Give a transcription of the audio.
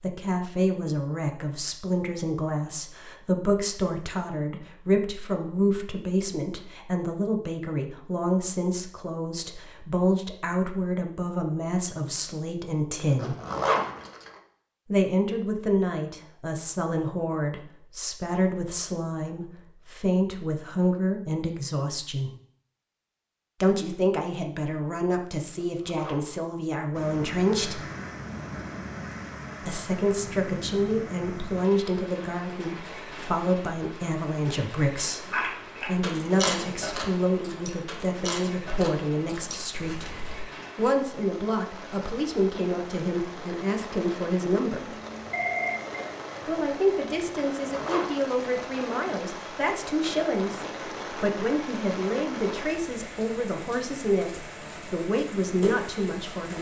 The café was a wreck of splinters and glass, the bookstore tottered, ripped from roof to basement, and the little bakery, long since closed, bulged outward above a mass of slate and tin. They entered with the night, a sullen horde, spattered with slime, faint with hunger and exhaustion. "Don't you think I had better run up to see if Jack and Sylvia are well entrenched?" A second struck a chimney and plunged into the garden, followed by an avalanche of bricks, and another exploded with a deafening report in the next street. Once in a block, a policeman came up to him and asked him for his number. "Well, I think the distance is a good deal over 3 miles. That's 2 shillings." But when he had laid the traces over the horse's neck, the weight was not too much for him.